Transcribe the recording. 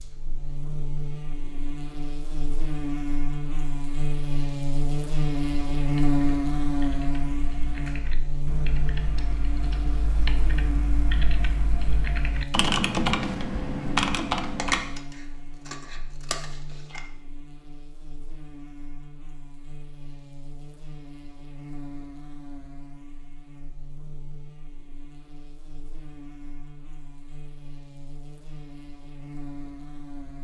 (no speech)